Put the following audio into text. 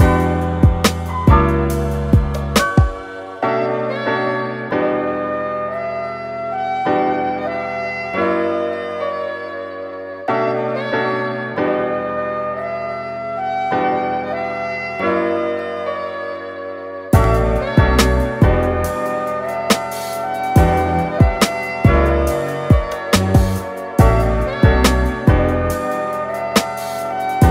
(no speech)